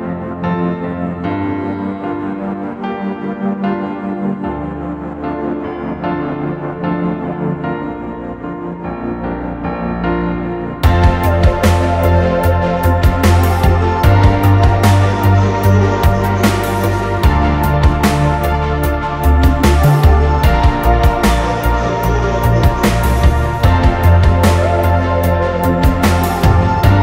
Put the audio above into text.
(no speech)